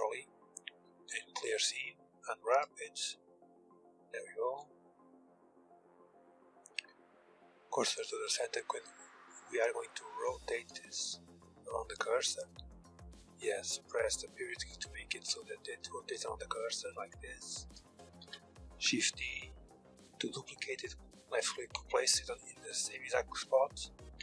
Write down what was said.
Early and clear scene and rapids. There we go. Cursor to the center. We are going to rotate this around the cursor. Yes, press the period key to make it so that it rotates on the cursor like this. Shift D to duplicate it, left click, place it in the same exact spot.